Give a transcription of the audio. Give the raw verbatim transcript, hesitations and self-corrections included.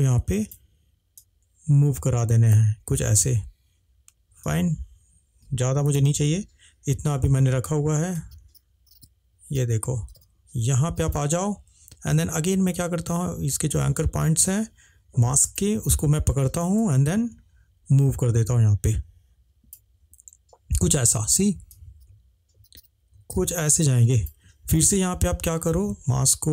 यहाँ पे मूव करा देने हैं कुछ ऐसे। फाइन, ज़्यादा मुझे नहीं चाहिए, इतना अभी मैंने रखा हुआ है। ये देखो यहाँ पे आप आ जाओ एंड देन अगेन मैं क्या करता हूँ, इसके जो एंकर पॉइंट्स हैं मास्क के उसको मैं पकड़ता हूँ एंड देन मूव कर देता हूँ यहाँ पे कुछ ऐसा। सी कुछ ऐसे जाएंगे। फिर से यहाँ पे आप क्या करो, मास्क को